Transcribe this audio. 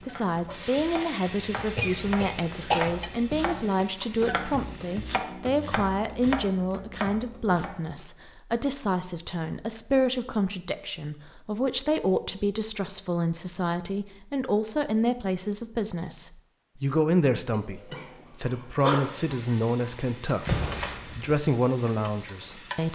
Besides, being in the habit of refuting their adversaries, and being obliged to do it promptly, they acquire in general a kind of bluntness, a decisive tone, a spirit of contradiction, of which they ought to be distrustful in society, and also in their places of business. "You go in there, Stumpy," said a prominent citizen known as Kentuck, addressing one of the loungers.